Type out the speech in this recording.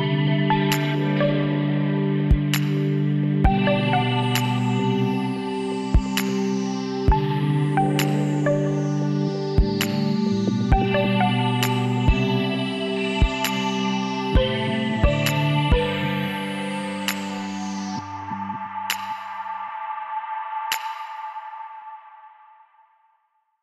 (no speech)